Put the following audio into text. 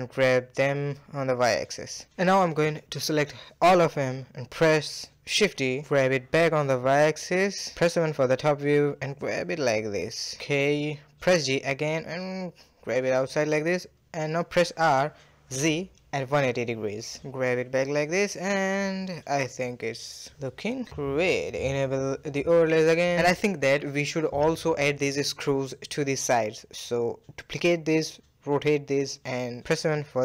grab them on the y-axis. And now I'm going to select all of them and press Shift D, grab it back on the y-axis, press 7 for the top view and grab it like this. Okay, press G again and grab it outside like this, and now press R, Z at 180 degrees. Grab it back like this, and I think it's looking great. Enable the overlays again, and I think that we should also add these screws to the sides. So duplicate this, rotate this and press 7 for